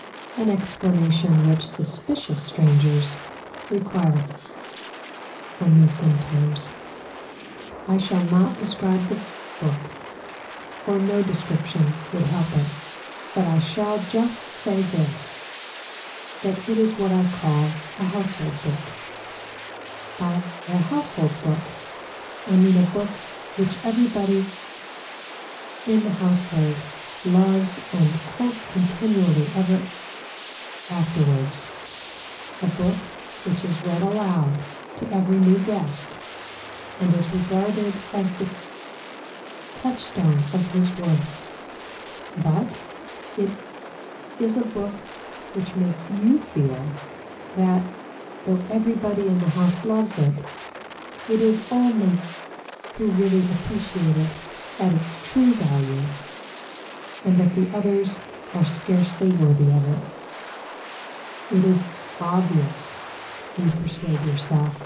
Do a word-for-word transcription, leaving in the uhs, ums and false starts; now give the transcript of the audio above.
an explanation which suspicious strangers require from me sometimes. I shall not describe the book, for no description would help it, but I shall just say this, that it is what I call a household book. By a household book, I mean a book which everybody in the household loves and quotes continually ever afterwards. A book which is read aloud to every new guest and is regarded as the touchstone of his work. But it is a book which makes you feel that though everybody in the house loves it, it is only who really appreciate it at its true value, and that the others are scarcely worthy of it. It is obvious, you persuade yourself,